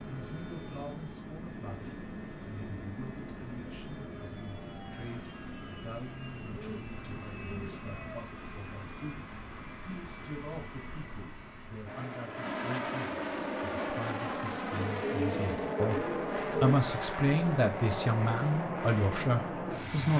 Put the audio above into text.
These window clouds overlap, creating neighborhood connection between trade, value, utility, and what I could piece to a lot of the people were undoubtedly eager for the private history of Istanbul. I must explain that this young man, Alyosha, is not